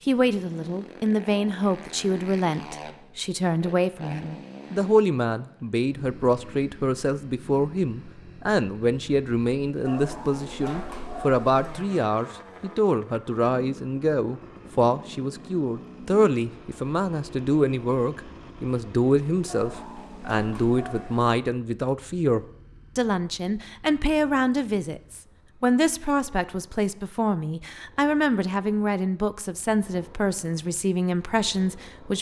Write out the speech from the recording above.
He waited a little, in the vain hope that she would relent. She turned away from him. The holy man bade her prostrate herself before him, and when she had remained in this position for about 3 hours, he told her to rise and go, for she was cured. Thirdly, if a man has to do any work, he must do it himself, and do it with might and without fear. To luncheon and pay a round of visits. When this prospect was placed before me, I remembered having read in books of sensitive persons receiving impressions which